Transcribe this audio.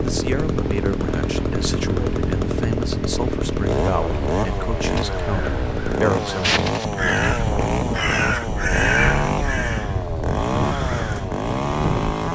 The Sierra Bonita Ranch is situated in the famous Sulphur Spring Valley in Cochise County, Arizona.